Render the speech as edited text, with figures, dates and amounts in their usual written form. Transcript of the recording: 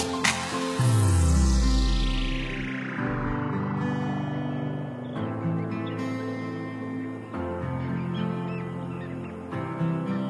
(no speech)